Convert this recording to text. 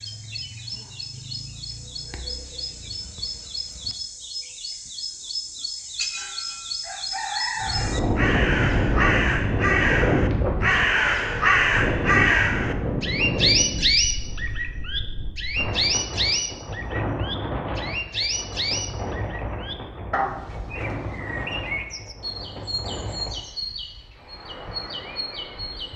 (no speech)